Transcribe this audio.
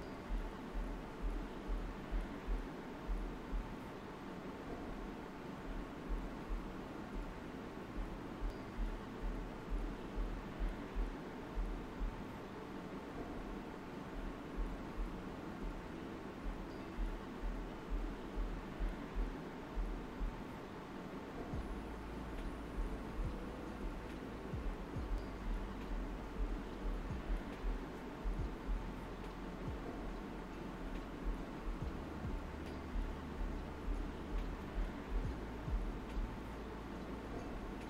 (no speech)